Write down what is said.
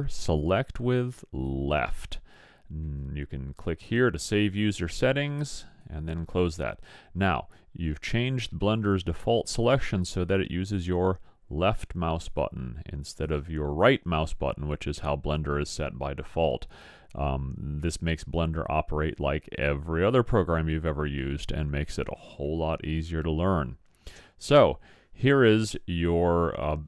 select with left. You can click here to save user settings and then close that. Now, you've changed Blender's default selection so that it uses your left mouse button instead of your right mouse button, which is how Blender is set by default. This makes Blender operate like every other program you've ever used and makes it a whole lot easier to learn. So here is your